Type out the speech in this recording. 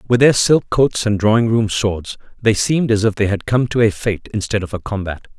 With their silk coats and drawing-room swords, they seemed as if they had come to a fete instead of a combat.